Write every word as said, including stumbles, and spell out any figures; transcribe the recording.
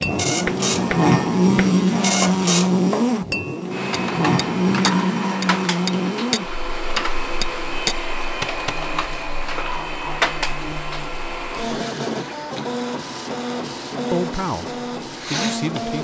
Old pal, did you see the people